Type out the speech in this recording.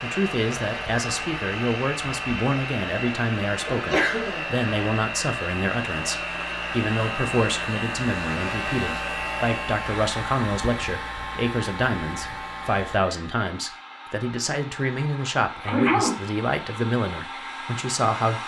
The truth is that, as a speaker, your words must be born again every time they are spoken. Then they will not suffer in their utterance, even though perforce committed to memory and repeated, like Dr. Russell Conwell's lecture, Acres of Diamonds, 5,000 times, that he decided to remain in the shop and witness the delight of the milliner when she saw how